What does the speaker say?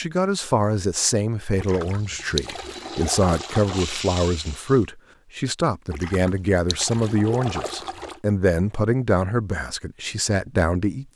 She got as far as that same fatal orange tree and saw it covered with flowers and fruit. She stopped and began to gather some of the oranges, and then, putting down her basket, she sat down to eat